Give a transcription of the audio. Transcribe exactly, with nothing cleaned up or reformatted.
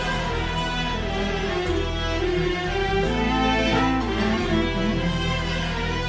(no speech)